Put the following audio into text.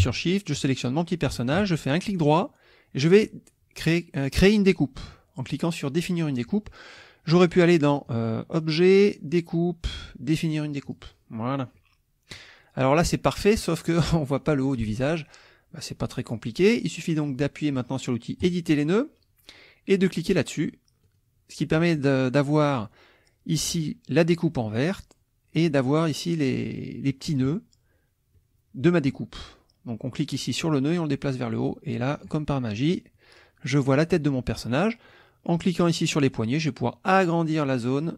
Feature Shift, je sélectionne mon petit personnage, je fais un clic droit, et je vais créer une découpe. En cliquant sur définir une découpe, j'aurais pu aller dans objet, découpe, définir une découpe. Voilà. Alors là c'est parfait, sauf que on voit pas le haut du visage. C'est pas très compliqué. Il suffit donc d'appuyer maintenant sur l'outil éditer les nœuds et de cliquer là-dessus, ce qui permet d'avoir ici la découpe en vert et d'avoir ici les petits nœuds de ma découpe. Donc on clique ici sur le nœud et on le déplace vers le haut, et là, comme par magie, je vois la tête de mon personnage. En cliquant ici sur les poignets, je vais pouvoir agrandir la zone